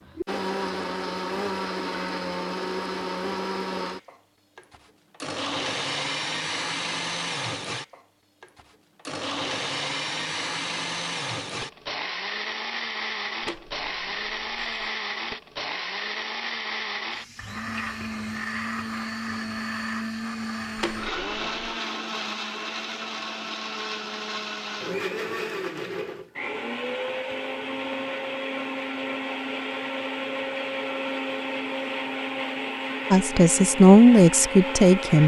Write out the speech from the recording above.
Fast as his long legs could take him,